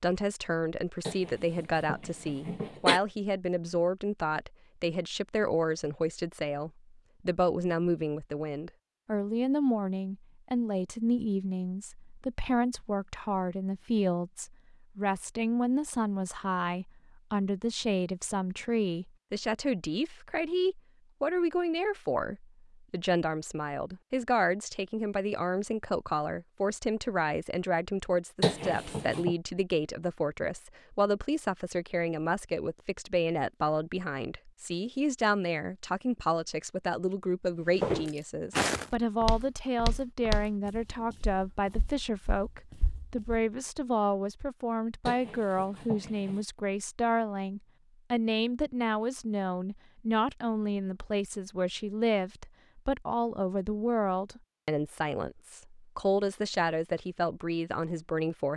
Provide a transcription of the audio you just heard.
Dantes turned and perceived that they had got out to sea. While he had been absorbed in thought, they had shipped their oars and hoisted sail. The boat was now moving with the wind. Early in the morning and late in the evenings, the parents worked hard in the fields, resting when the sun was high, under the shade of some tree. "The Chateau d'If?" cried he. "What are we going there for?" The gendarme smiled. His guards, taking him by the arms and coat collar, forced him to rise and dragged him towards the steps that lead to the gate of the fortress, while the police officer carrying a musket with fixed bayonet followed behind. "See, he is down there, talking politics with that little group of great geniuses." But of all the tales of daring that are talked of by the fisher folk, the bravest of all was performed by a girl whose name was Grace Darling, a name that now is known not only in the places where she lived, but all over the world. And in silence, cold as the shadows that he felt breathe on his burning forehead,